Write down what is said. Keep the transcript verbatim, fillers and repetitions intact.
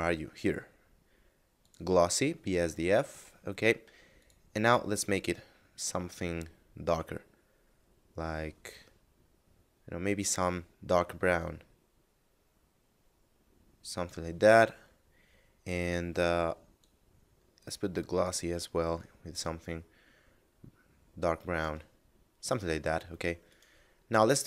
are you? Here. Glossy, B S D F, okay. And now let's make it something darker. Like, you know, maybe some dark brown. Something like that. And uh, let's put the glossy as well with something dark brown. Something like that, okay. Now let's